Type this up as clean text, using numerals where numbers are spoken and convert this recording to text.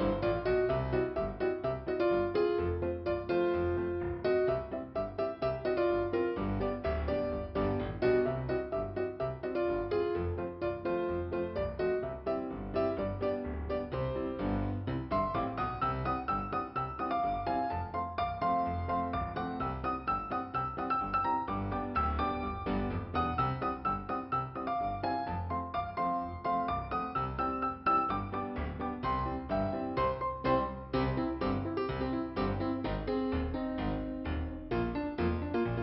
(no speech)